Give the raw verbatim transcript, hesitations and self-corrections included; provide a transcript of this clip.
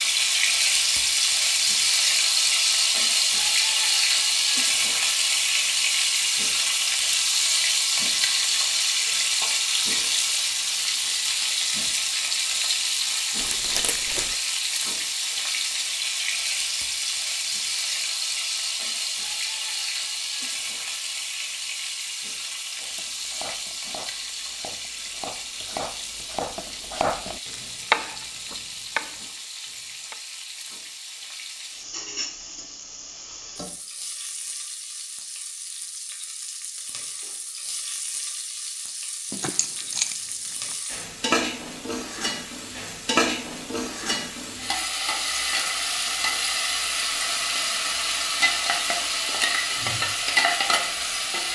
(no speech)